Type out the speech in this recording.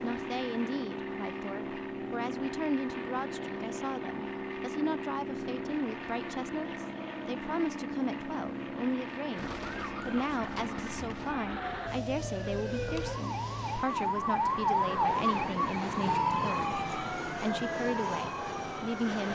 "Not they, indeed," cried Thorpe, "for as we turned into Broad Street I saw them. Does he not drive a phaeton with bright chestnuts? They promised to come at 12, only it rained. But now, as it is so fine, I daresay they will be here soon." Archer was not to be delayed by anything in his nature to go, and she hurried away, leaving him